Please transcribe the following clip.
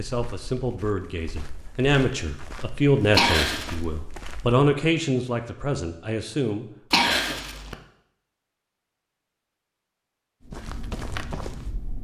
Myself a simple bird gazer, an amateur, a field naturalist, if you will. But on occasions like the present, I assume